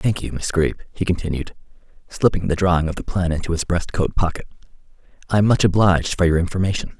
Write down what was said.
"Thank you, Miss Greeb," he continued, slipping the drawing of the plan into his breast coat pocket. "I am much obliged for your information."